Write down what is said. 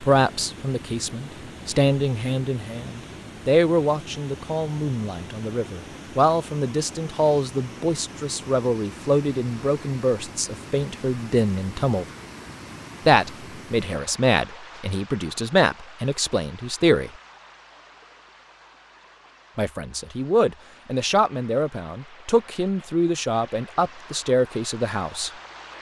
Perhaps from the casement, standing hand in hand, they were watching the calm moonlight on the river, while from the distant halls the boisterous revelry floated in broken bursts of faint-heard din and tumult. That made Harris mad, and he produced his map and explained his theory. My friend said he would, and the shopman thereupon took him through the shop and up the staircase of the house.